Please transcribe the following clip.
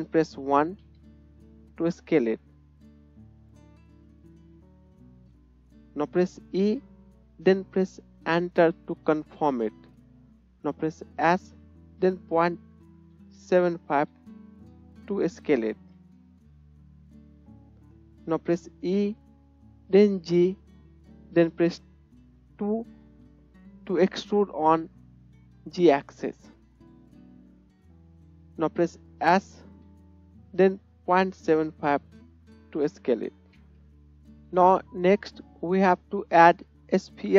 press 1 to scale it. Now press E, then press Enter to confirm it. Now press S, then 0.75 to scale it. Now press E, then G, then press 2 to extrude on G axis. Now press S, then 0.75 to scale it. Now next we have to add sphere